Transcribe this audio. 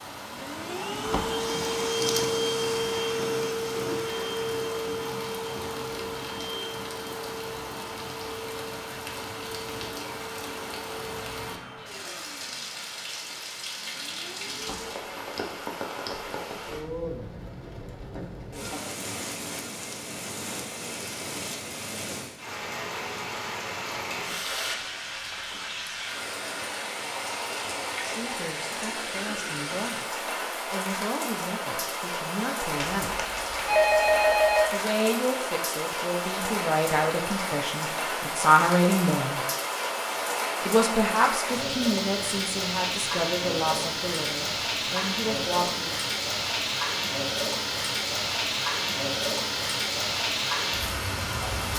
It was always evident he could not pull it out. The way you'll fix it will be to write out a confession exonerating Moore. It was perhaps 15 minutes since he had discovered the loss of the letter when he was walking.